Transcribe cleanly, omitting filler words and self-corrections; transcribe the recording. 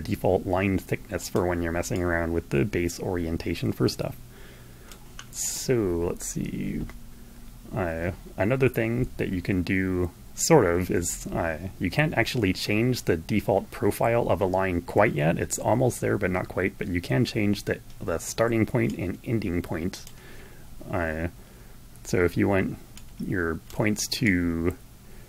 default line thickness for when you're messing around with the base orientation for stuff. So let's see. Another thing that you can do sort of is you can't actually change the default profile of a line quite yet. It's almost there, but not quite. But you can change the starting point and ending point. So if you want your points to